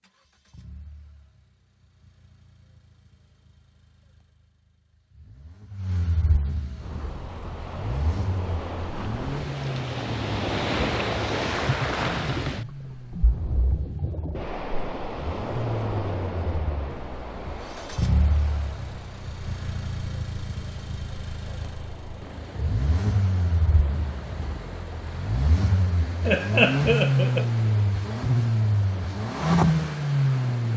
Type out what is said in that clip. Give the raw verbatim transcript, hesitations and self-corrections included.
(no speech)